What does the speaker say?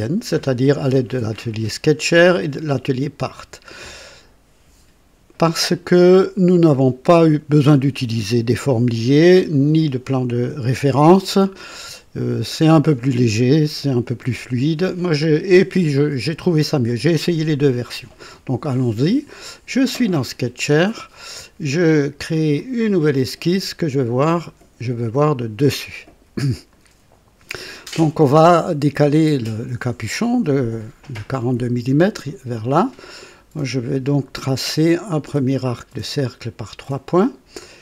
c'est-à-dire aller de l'atelier Sketcher et de l'atelier Part. Parce que nous n'avons pas eu besoin d'utiliser des formes liées, ni de plan de référence. C'est un peu plus léger, c'est un peu plus fluide. Et puis j'ai trouvé ça mieux. J'ai essayé les deux versions. Donc allons-y. Je suis dans Sketcher. Je crée une nouvelle esquisse que je veux voir de dessus. Donc on va décaler le capuchon de 42 mm vers là. Je vais donc tracer un premier arc de cercle par 3 points.